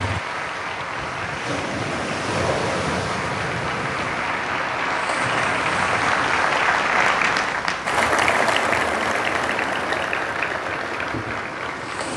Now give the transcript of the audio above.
(no speech)